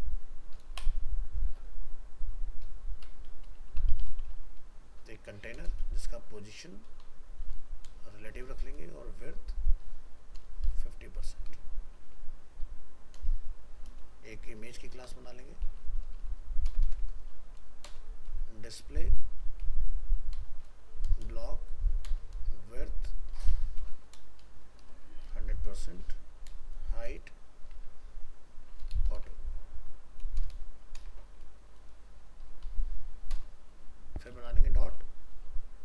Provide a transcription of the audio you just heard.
एक कंटेनर जिसका position relative रख लेंगे और विड्थ 50%। एक इमेज की क्लास बना लेंगे, display block width 100%, height auto. फिर बना लेंगे डॉट